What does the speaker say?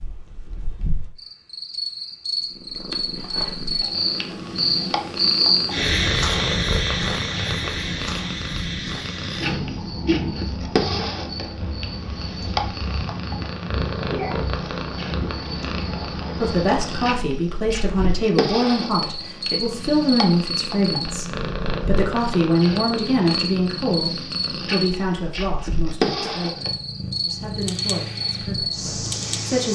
If the best coffee be placed upon a table boiling hot, it will fill the room with its fragrance. But the coffee, when warmed again after being cold, will be found to have lost most of its flavor. This have been employed for its purpose. Such as